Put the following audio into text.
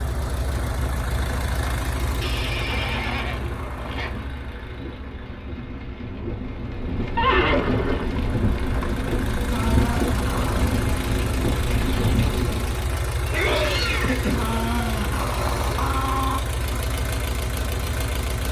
(no speech)